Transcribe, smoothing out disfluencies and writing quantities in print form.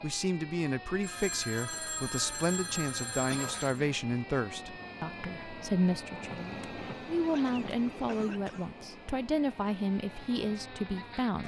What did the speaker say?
We seem to be in a pretty fix here, with a splendid chance of dying of starvation and thirst. Doctor, said Mr. Chilliwack, we will mount and follow you at once, to identify him if he is to be found.